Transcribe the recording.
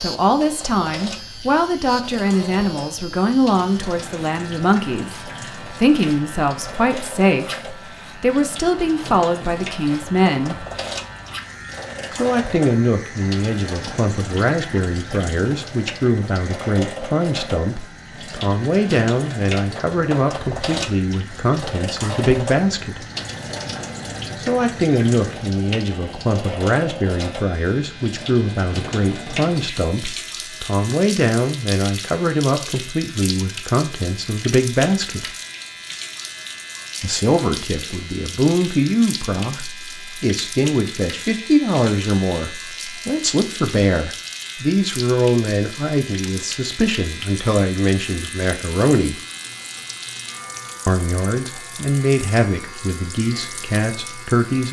So all this time, while the doctor and his animals were going along towards the land of the monkeys, thinking themselves quite safe, they were still being followed by the king's men. Selecting a nook in the edge of a clump of raspberry briars, which grew about a great pine stump, Tom lay down and I covered him up completely with the contents of the big basket. Selecting a nook in the edge of a clump of raspberry briars, which grew about a great pine stump, Tom lay down and I covered him up completely with the contents of the big basket. A silver tip would be a boon to you, Prof. Its skin would fetch $50 or more. Let's look for Bear. These rural men eyed me with suspicion until I mentioned macaroni. Farmyards and made havoc with the geese, cats, turkeys,